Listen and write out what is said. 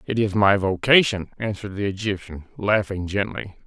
"It is my vocation," answered the Egyptian, laughing gently.